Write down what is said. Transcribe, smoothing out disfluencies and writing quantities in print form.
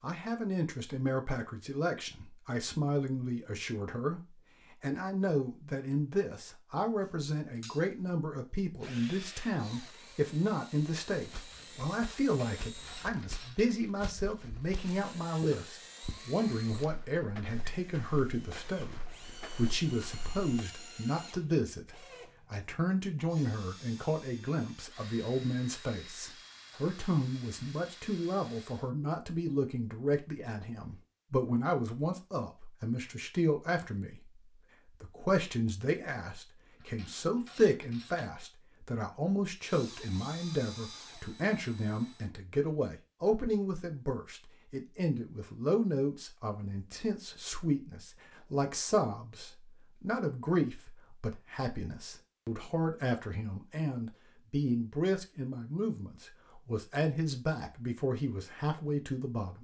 "I have an interest in Mayor Packard's election," I smilingly assured her, "and I know that in this I represent a great number of people in this town, if not in the state. While I feel like it, I must busy myself in making out my list." Wondering what errand had taken her to the stove, which she was supposed not to visit, I turned to join her and caught a glimpse of the old man's face. Her tone was much too level for her not to be looking directly at him. But when I was once up and Mr. Steele after me, the questions they asked came so thick and fast that I almost choked in my endeavor to answer them and to get away. Opening with a burst, it ended with low notes of an intense sweetness, like sobs, not of grief, but happiness. I rode hard after him and, being brisk in my movements, was at his back before he was halfway to the bottom.